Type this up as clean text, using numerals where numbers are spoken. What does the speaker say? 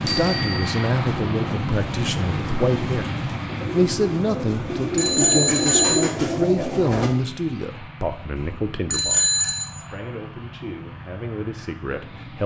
The doctor was an African-looking practitioner with white hair, and he said nothing till Dick began to describe the gray film in the studio. A nickel tinderbomb. Sprang it open, too, having lit his cigarette,